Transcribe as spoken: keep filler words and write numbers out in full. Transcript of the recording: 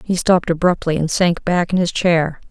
He stopped abruptly and sank back in his chair.